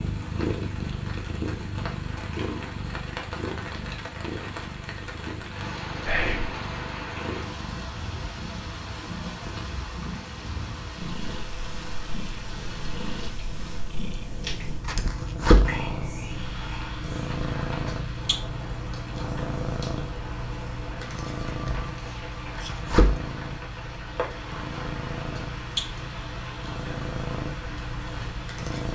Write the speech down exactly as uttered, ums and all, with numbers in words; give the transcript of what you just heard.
(no speech)